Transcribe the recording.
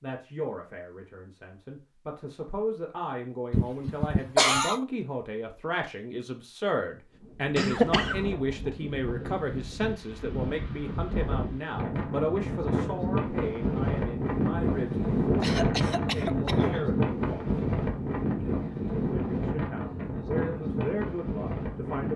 "That's your affair," returned Samson. "But to suppose that I am going home until I have given Don Quixote a thrashing is absurd, and it is not any wish that he may recover his senses that will make me hunt him out now, but a wish for the sore pain I am in my ribs where it was their good luck to find